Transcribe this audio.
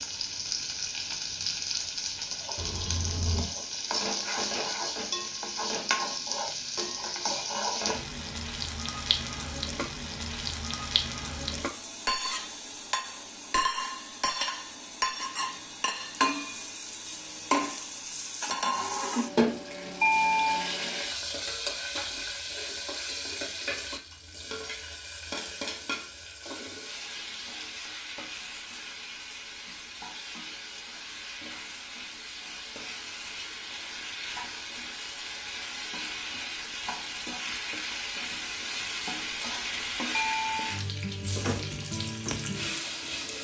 (no speech)